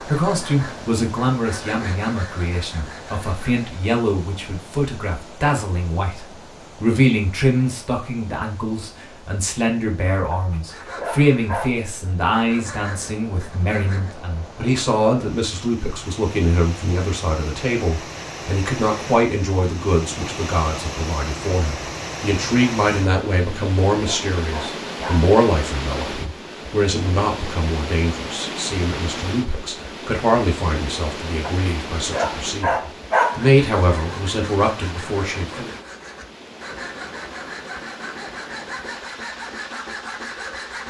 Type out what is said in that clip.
Her costume was a glamorous Yama creation of a faint yellow which would photograph dazzling white, revealing trim stockinged ankles and slender bare arms, framing face and eyes dancing with merriment and... But he saw that Mrs. Lupex was looking at him from the other side of the table, and he could not quite enjoy the goods which the gods had provided for him. The intrigue might in that way become more mysterious and more life-enveloping, whereas it would not become more dangerous, seeing that Mr. Lupex could hardly find himself to be aggrieved by such a proceeding. The maid, however, was interrupted before she had finished.